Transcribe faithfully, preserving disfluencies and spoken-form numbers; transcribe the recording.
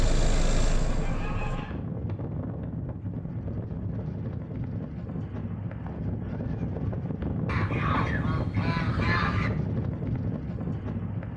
(no speech)